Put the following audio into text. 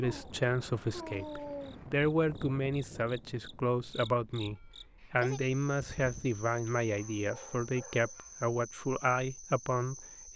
least chance of escape. There were too many savages close about me, and they must have divined my ideas, for they kept a watchful eye upon